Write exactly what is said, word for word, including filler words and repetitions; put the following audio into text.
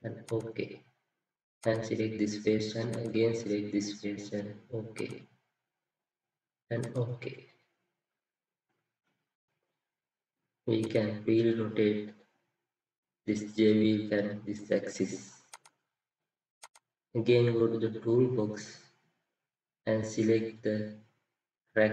and OK, and select this face and again select this face and OK and OK. We can wheel rotate this J wheel and this axis. Again go to the toolbox and select the